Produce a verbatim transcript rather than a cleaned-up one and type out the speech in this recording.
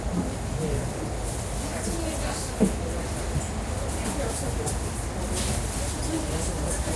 (no speech)